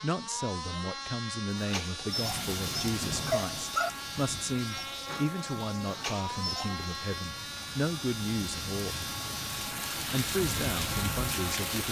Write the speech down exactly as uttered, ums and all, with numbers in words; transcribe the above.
Not seldom what comes in the name of the gospel of Jesus Christ must seem, even to one not far from the kingdom of heaven, no good news at all, and fills doubt in bunches of little